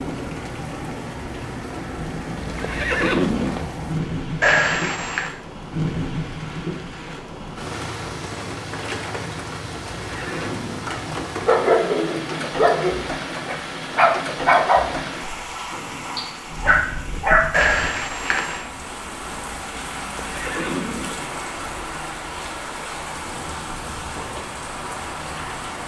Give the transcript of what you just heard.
(no speech)